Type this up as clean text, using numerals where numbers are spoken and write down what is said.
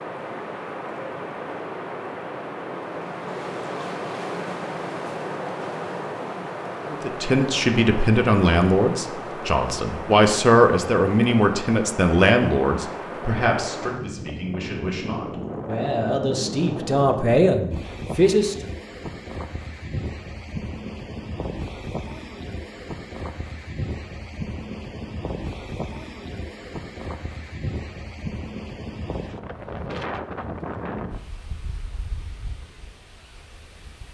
The tenants should be dependent on landlords? Johnson. Why, sir, as there are many more tenants than landlords, perhaps, strictly speaking, we should wish not. Well, the steep tar paying, fittest.